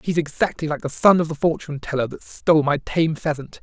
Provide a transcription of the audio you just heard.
He's exactly like the son of the fortune-teller that stole my tame pheasant.